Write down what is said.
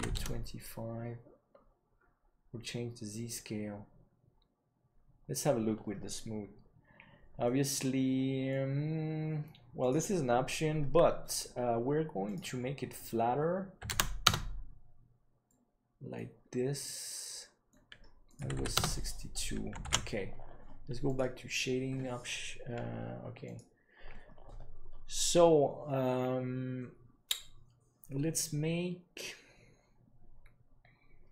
put 25. We'll change the Z-scale. Let's have a look with the smooth. Obviously, well, this is an option, but we're going to make it flatter like this. That was 62. Okay, let's go back to shading option. Okay, so let's make